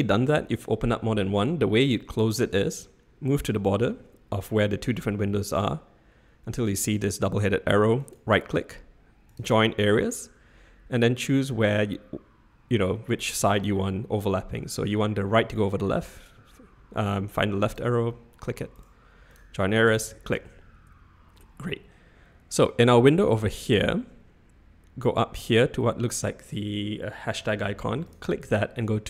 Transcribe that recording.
done that, you've opened up more than one, the way you close it is move to the border of where the two different windows are until you see this double-headed arrow, right click, join areas, and then choose where which side you want overlapping. So you want the right to go over the left, find the left arrow, click it, join areas, click. Great. So in our window over here, go up here to what looks like the hashtag icon, click that and go to